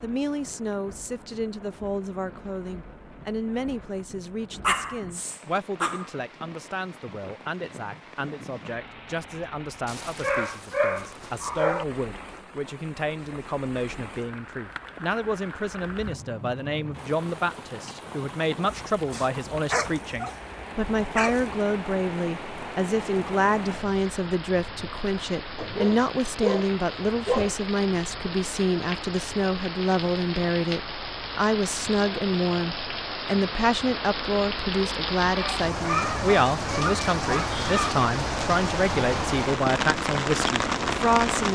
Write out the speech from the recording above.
The mealy snow sifted into the folds of our clothing, and in many places reached the skin. Wherefore the intellect understands the will and its act and its object, just as it understands other species of things, as stone or wood, which are contained in the common notion of being in truth. Now there was in prison a minister by the name of John the Baptist, who had made much trouble by his honest preaching. But my fire glowed bravely, as if in glad defiance of the drift to quench it, and notwithstanding but little trace of my nest could be seen after the snow had leveled and buried it, I was snug and warm, and the passionate uproar produced a glad excitement. We are, in this country, this time, trying to regulate this evil by a tax on whiskey. Frost and